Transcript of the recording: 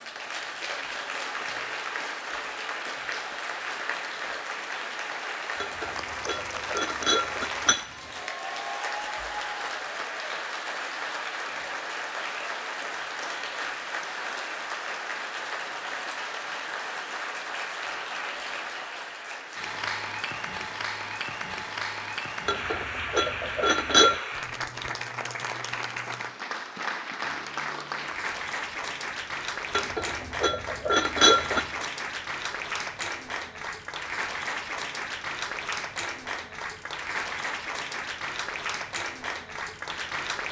(no speech)